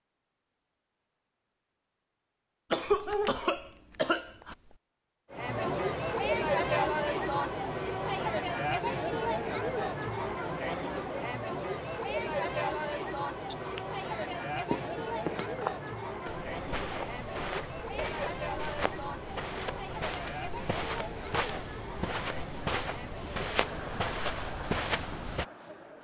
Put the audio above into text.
(no speech)